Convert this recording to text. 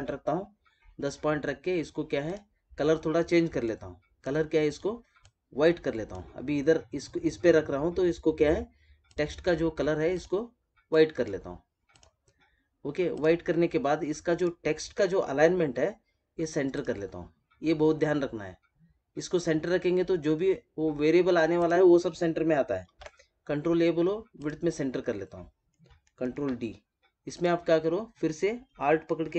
रखता हूँ, 10 पॉइंट रख के इसको क्या है कलर थोड़ा चेंज कर लेता हूँ। कलर क्या है, इसको वाइट कर लेता हूँ। अभी इधर इसको इस पे रख रहा हूँ तो इसको क्या है टेक्स्ट का जो कलर है इसको वाइट कर लेता हूँ। ओके, वाइट करने के बाद इसका जो टेक्स्ट का जो अलाइनमेंट है ये सेंटर कर लेता हूँ। ये बहुत ध्यान रखना है, इसको सेंटर रखेंगे तो जो भी वो वेरिएबल आने वाला है वो सब सेंटर में आता है। कंट्रोल ए बोलो, विड्थ में सेंटर कर लेता हूँ, कंट्रोल डी। इसमें आप क्या करो, फिर से आल्ट पकड़ के